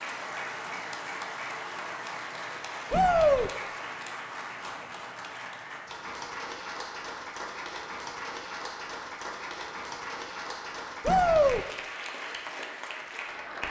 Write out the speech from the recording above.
(no speech)